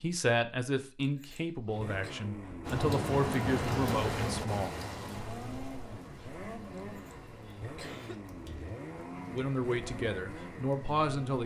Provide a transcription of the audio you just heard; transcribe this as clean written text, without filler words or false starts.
He sat as if incapable of action until the four figures were remote and small. Went on their way together, nor paused until